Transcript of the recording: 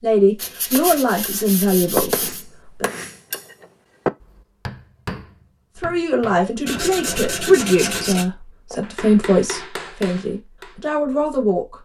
Lady, your life is invaluable. Throw your life into the plague pit, would you, sir? Said the faint voice, faintly. But I would rather walk.